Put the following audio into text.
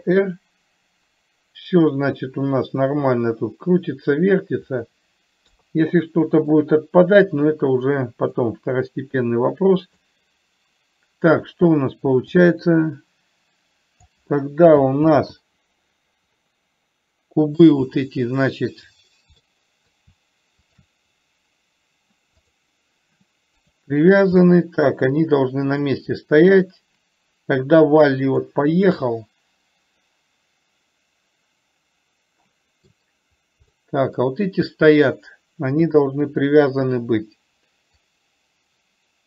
R. Все, значит, у нас нормально тут крутится, вертится. Если что-то будет отпадать, но это уже потом второстепенный вопрос. Так, что у нас получается? Когда у нас кубы вот эти, значит, привязаны, так, они должны на месте стоять. Когда Валли вот поехал. Так, а вот эти стоят, они должны привязаны быть.